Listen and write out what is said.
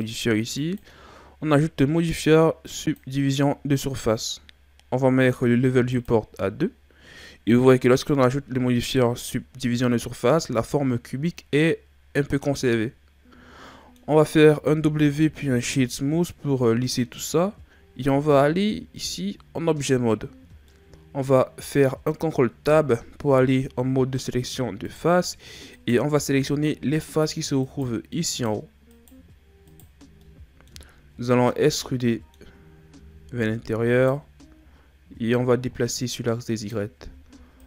modifieur ici. On ajoute le modifieur subdivision de surface. On va mettre le level viewport à 2. Et vous voyez que lorsque l'on ajoute le modifieur subdivision de surface, la forme cubique est un peu conservée. On va faire un W puis un Shade Smooth pour lisser tout ça. Et on va aller ici en objet mode. On va faire un CTRL Tab pour aller en mode de sélection de face. Et on va sélectionner les faces qui se retrouvent ici en haut. Nous allons extruder vers l'intérieur. Et on va déplacer sur l'axe des Y.